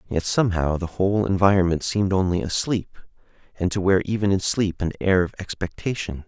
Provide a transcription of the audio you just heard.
Yet somehow the whole environment seemed only asleep, and to wear even in sleep an air of expectation.